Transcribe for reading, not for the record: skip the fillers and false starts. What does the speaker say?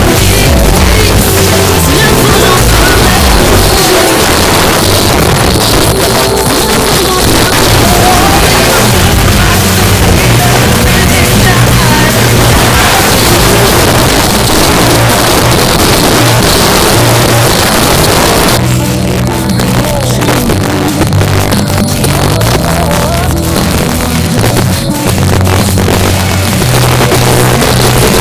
(no speech)